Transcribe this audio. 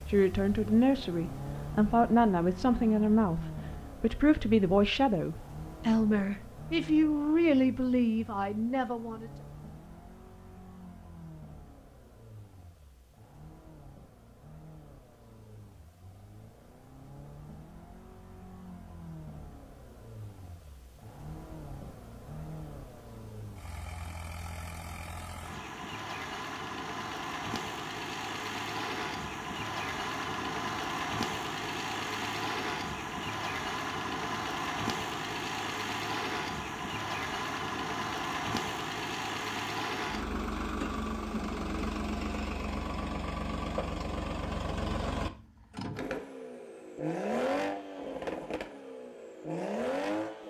She returned to the nursery, and found Nana with something in her mouth, which proved to be the boy's shadow. Elmer, if you really believe I never wanted to...